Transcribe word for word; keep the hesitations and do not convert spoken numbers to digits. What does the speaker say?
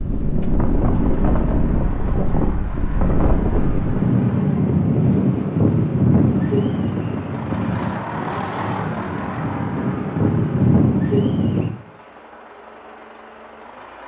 (no speech)